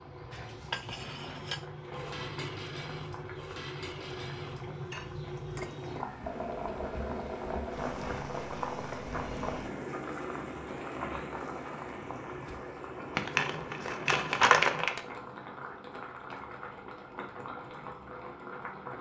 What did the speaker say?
(no speech)